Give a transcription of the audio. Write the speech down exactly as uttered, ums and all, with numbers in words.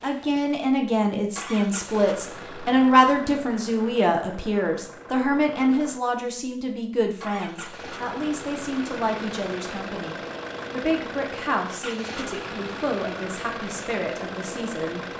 Again and again its skin splits, and a rather different Zooea appears. The hermit and his lodger seem to be good friends. At least they seem to like each other's company. The big brick house seems particularly full of this happy spirit of the season.